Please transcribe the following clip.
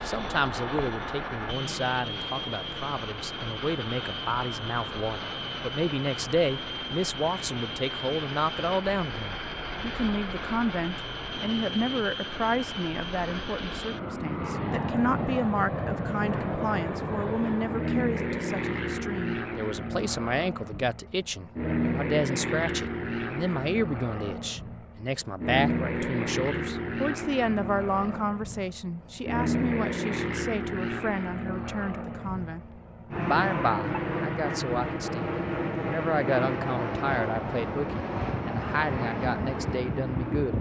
Sometimes the widow would take me one side and talk about Providence and the way to make a body's mouth water. But maybe next day, Miss Watson would take hold and knock it all down again. You can leave the convent, and you have never apprised me of that important circumstance. That cannot be a mark of kind compliance, for a woman never carries it to such an extreme. There was a place on my ankle that got to itching. I dassn't scratch it, and then my ear begun to itch. And next my back, right between my shoulders. Towards the end of our long conversation, she asked me what she should say to her friend on her return to the convent. By and by, I got so I could stand. Whenever I got uncommon tired, I played hooky, and the hiding I got next day done me good.